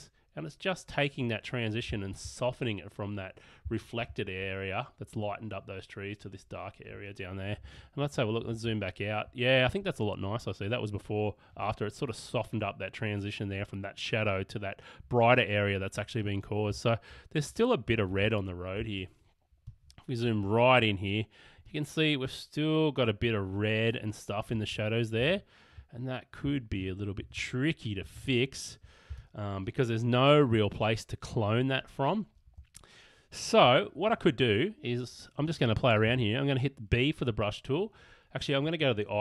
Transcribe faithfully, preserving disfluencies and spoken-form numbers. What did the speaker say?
And it's just taking that transition and softening it from that reflected area that's lightened up those trees to this dark area down there. And let's have a look. Let's zoom back out. Yeah, I think that's a lot nicer. See, that was before, after. It sort of softened up that transition there from that shadow to that brighter area that's actually been caused. So there's still a bit of red on the road here. If we zoom right in here, you can see we've still got a bit of red and stuff in the shadows there. And that could be a little bit tricky to fix. Um, because there's no real place to clone that from. So what I could do is, I'm just going to play around here. I'm going to hit the B for the brush tool. Actually, I'm going to go to the